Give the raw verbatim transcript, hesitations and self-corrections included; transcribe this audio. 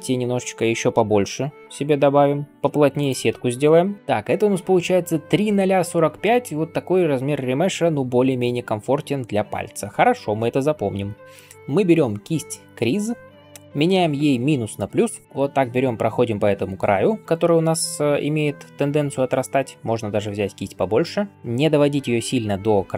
Те немножечко еще побольше себе добавим. Поплотнее сетку сделаем. Так, это у нас получается три ноль сорок пять. Вот такой размер ремеша, ну более-менее комфортен для пальца. Хорошо, мы это запомним. Мы берем кисть Криз. Меняем ей минус на плюс. Вот так берем, проходим по этому краю, который у нас э, имеет тенденцию отрастать. Можно даже взять кисть побольше. Не доводить ее сильно до края.